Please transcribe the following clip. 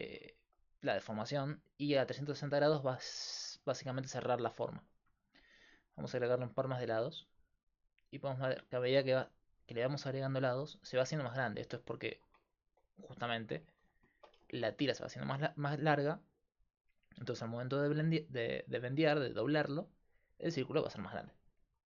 la deformación, y a 360 grados va a básicamente cerrar la forma. Vamos a agregarle un par más de lados y podemos ver que a medida que le vamos agregando lados se va haciendo más grande. Esto es porque justamente la tira se va haciendo más larga, entonces al momento de blendear, de doblarlo, el círculo va a ser más grande.